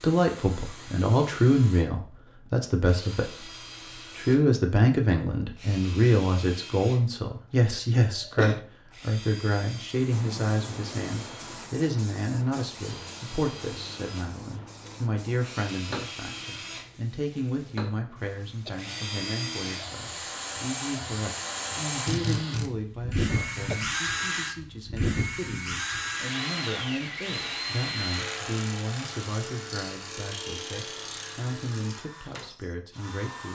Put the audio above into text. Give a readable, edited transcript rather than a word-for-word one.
Delightful book, and all true and real. That's the best of it. True as the Bank of England, and real as its gold and silver. Yes, yes, cried Arthur Gride, shading his eyes with his hand. It is a man, and not a spirit. Report this, said Madeline, to my dear friend and benefactor, and taking with you my prayers and thanks for him and for yourself. Leave me to rest. I am daily employed by a cupbearer, and he beseeches him to pity me, and remember I am ill. That night, being the last of Arthur Gride's bachelorship, Malcolm, in tip-top spirits and great glee,